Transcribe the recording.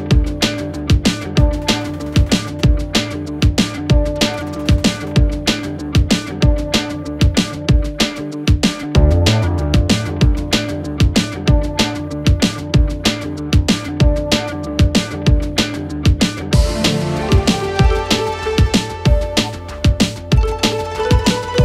(no speech)